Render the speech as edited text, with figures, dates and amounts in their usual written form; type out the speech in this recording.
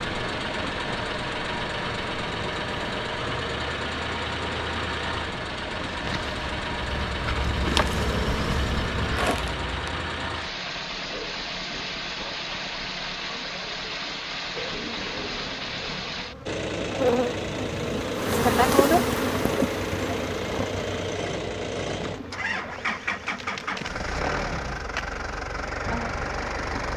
(no speech)